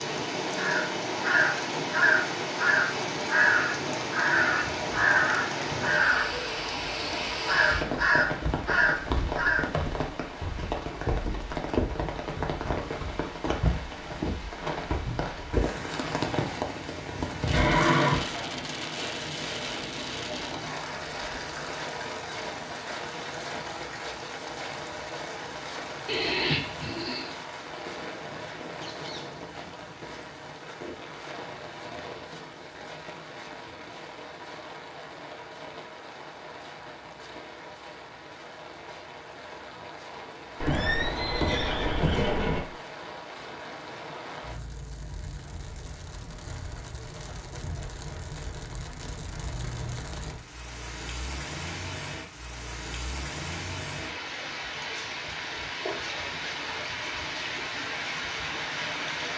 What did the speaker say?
(no speech)